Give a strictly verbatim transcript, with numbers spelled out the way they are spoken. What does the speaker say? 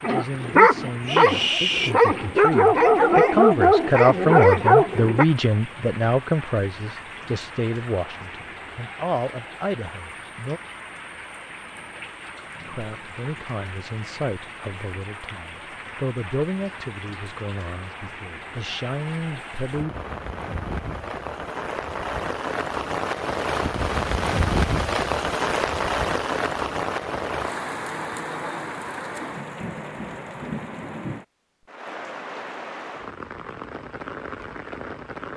is in this same year, eighteen fifty-three, that Congress cut off from Oregon the region that now comprises the state of Washington and all of Idaho. No craft of any kind was in sight of the little town, though the building activity was going on as before. The shining, pebbly